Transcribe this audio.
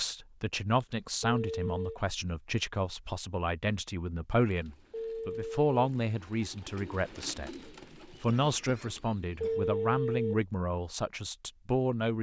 Next, the chinovniks sounded him on the question of Chichikov's possible identity with Napoleon, but before long they had reason to regret the step. For Nozdrev responded with a rambling rigmarole such as bore no